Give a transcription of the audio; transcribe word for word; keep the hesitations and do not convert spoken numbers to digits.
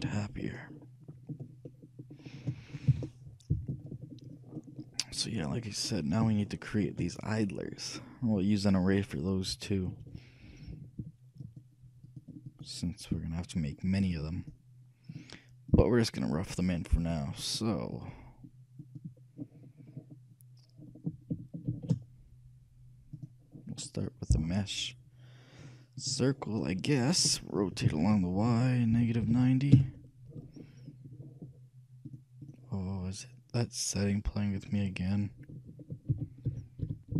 happier. So yeah, like I said, now we need to create these idlers. We'll use an array for those too, since we're gonna have to make many of them. But we're just gonna rough them in for now. So we'll start with the mesh circle, I guess. Rotate along the Y, negative ninety. Oh, is it that setting playing with me again?